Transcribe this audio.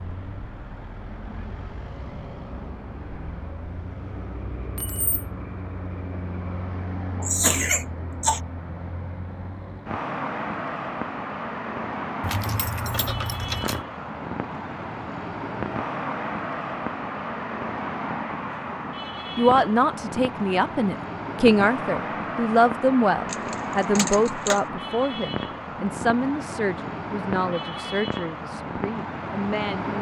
You ought not to take me up in it. King Arthur, who loved them well, had them both brought before him, and summoned the surgeon whose knowledge of surgery was supreme, a man who